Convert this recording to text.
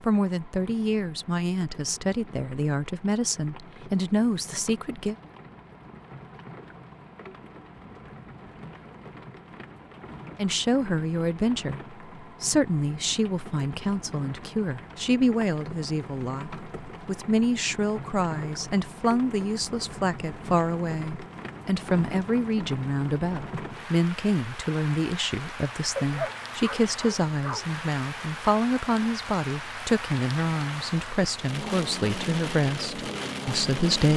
For more than 30 years, my aunt has studied there the art of medicine and knows the secret gift. And show her your adventure. Certainly she will find counsel and cure. She bewailed his evil lot with many shrill cries and flung the useless flacket far away. And from every region round about, men came to learn the issue of this thing. She kissed his eyes and mouth, and falling upon his body, took him in her arms and pressed him closely to her breast. Of his day.